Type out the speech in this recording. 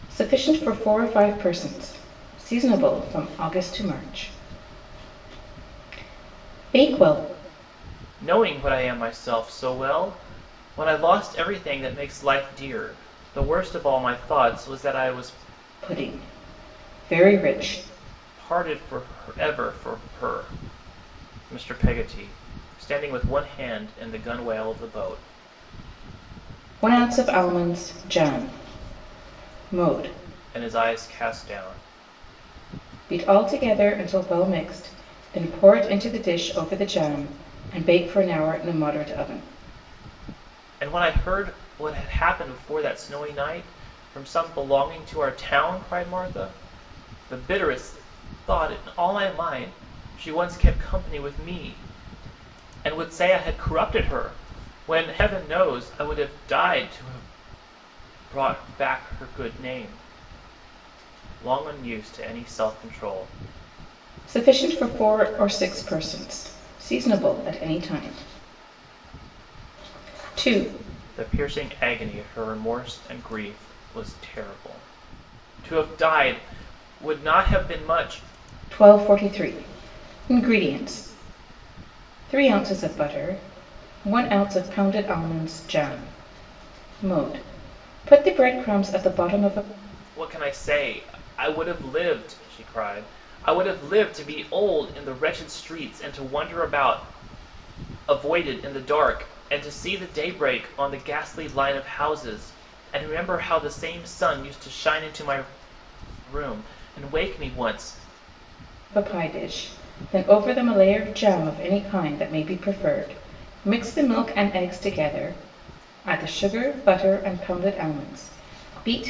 Sufficient for 4 or 5 persons. Seasonable from August to March. Bakewell. Knowing what I am myself so well, when I lost everything that makes life dear, the worst of all my thoughts was that I was pudding. Very rich. Parted forever for her. Mr. Peggotty, standing with one hand in the gunwale of the boat. 1 ounce of almonds, jam. Mode. And his eyes cast down. Beat all together until well mixed, then pour it into the dish over the jam, and bake for an hour in a moderate oven. And when I heard what had happened before that snowy night, from some belonging to our town, cried Martha, the bitterest thought in all my mind, she once kept company with me, and would say I had corrupted her, when, heaven knows, I would have died to have brought back her good name. Long unused to any self-control. Sufficient for 4 or 6 persons. Seasonable at any time. 2. The piercing agony of her remorse and grief was terrible. To have died would not have been much. 1243. Ingredients. 3 ounces of butter, 1 ounce of pounded almonds, jam. Mode. Put the breadcrumbs at the bottom of a... What can I say? I would have lived, she cried. I would have lived to be old in the wretched streets, and to wander about, avoided in the dark, and to see the daybreak on the ghastly line of houses, and remember how the same sun used to shine into my room, and wake me once. A pie dish, then over them a layer of jam of any kind that may be preferred. Mix the milk and eggs together. Add the sugar, butter, and pounded almonds. Beat